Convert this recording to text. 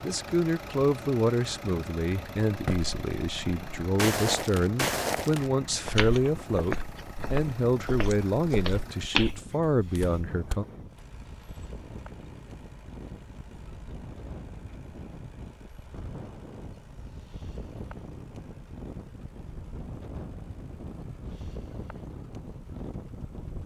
The schooner clove the water smoothly and easily as she drove astern when once fairly afloat, and held her way long enough to shoot far beyond her